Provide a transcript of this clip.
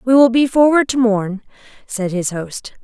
We will be forward to morn, said his host.